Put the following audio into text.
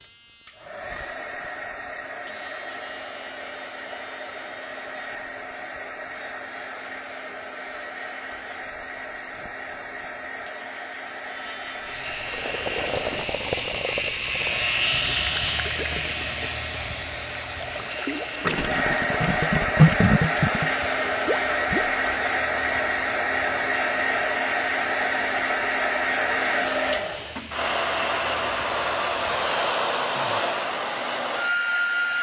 (no speech)